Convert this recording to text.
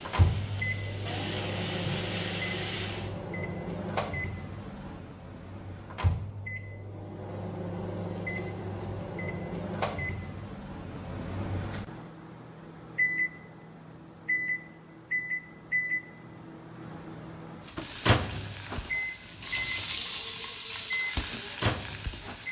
(no speech)